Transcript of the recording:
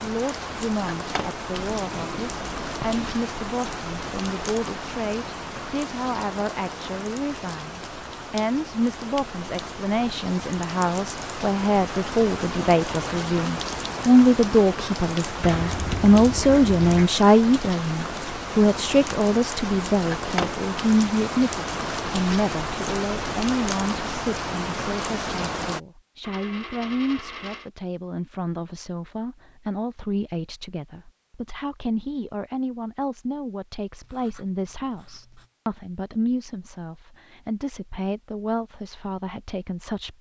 Lord Dumont at the War Office, and Mr. Boston from the Board of Trade, did, however, actually resign, and Mr. Boffin's explanations in the House were heard before the debate was resumed. Only the doorkeeper lived there, an old soldier named Scheih Ibrahim, who had strict orders to be very careful whom he admitted, and never to allow any one to sit on the sofas near the door. Scheih Ibrahim spread the table in front of a sofa, and all three ate together. "But how can he or any one else know what takes place in this house?" "Nothing but amuse himself, and dissipate the wealth his father had taken such